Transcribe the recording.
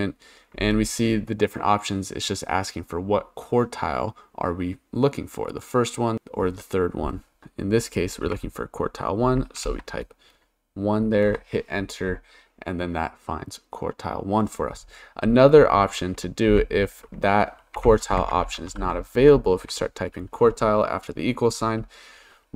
and we see the different options. It's just asking for what quartile are we looking for, the first one or the third one. In this case, we're looking for quartile 1, so we type 1 there, hit enter, and then that finds quartile 1 for us. Another option to do if that quartile option is not available, if we start typing quartile after the equal sign,